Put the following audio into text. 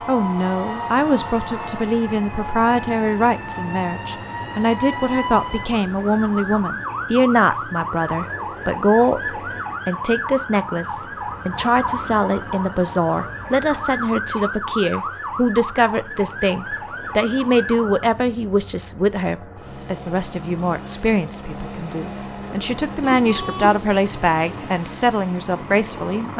Oh no, I was brought up to believe in the proprietary rights in marriage, and I did what I thought became a womanly woman. Fear not, my brother, but go and take this necklace and try to sell it in the bazaar. Let us send her to the fakir who discovered this thing, that he may do whatever he wishes with her, as the rest of you more experienced people can do. And she took the manuscript out of her lace bag, and settling herself gracefully,